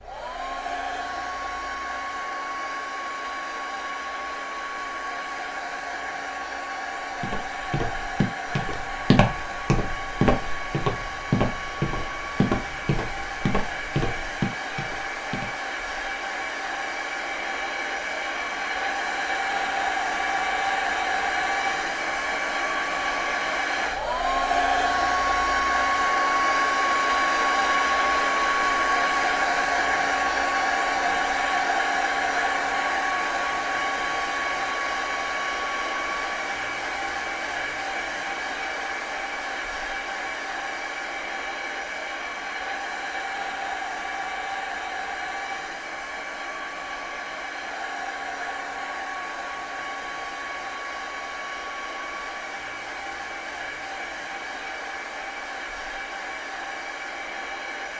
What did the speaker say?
(no speech)